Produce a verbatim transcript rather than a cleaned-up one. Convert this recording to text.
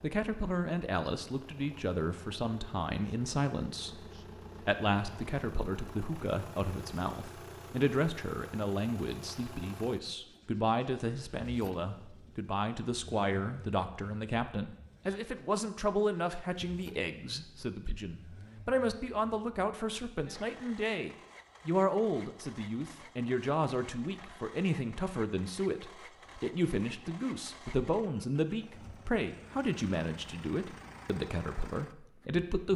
The caterpillar and Alice looked at each other for some time in silence. At last the caterpillar took the hookah out of its mouth and addressed her in a languid, sleepy voice. "Goodbye to the Hispaniola. Goodbye to the squire, the doctor, and the captain." "As if it wasn't trouble enough hatching the eggs," said the pigeon. "But I must be on the lookout for serpents night and day." "You are old," said the youth, "and your jaws are too weak for anything tougher than suet. Yet you finished the goose with the bones and the beak. Pray, how did you manage to do it?" said the caterpillar, and it put the